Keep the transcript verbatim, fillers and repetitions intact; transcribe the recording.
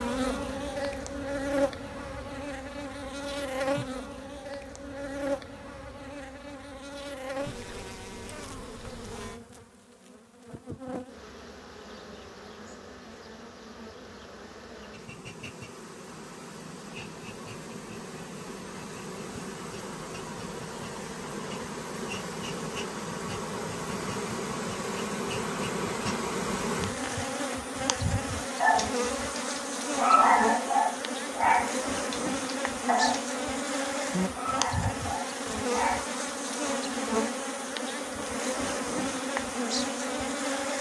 (no speech)